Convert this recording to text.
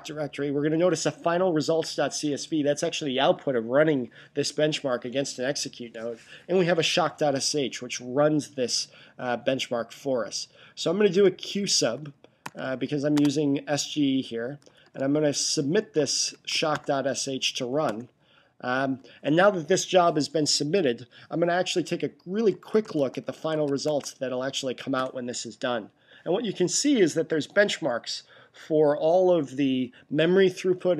directory, we're going to notice a final results.csv. That's actually the output of running this benchmark against an execute node. And we have a shock.sh, which runs this benchmark for us. So I'm going to do a qsub because I'm using SGE here. And I'm going to submit this shock.sh to run. And now that this job has been submitted, I'm going to actually take a really quick look at the final results that'll actually come out when this is done. And what you can see is that there's benchmarks for all of the memory throughput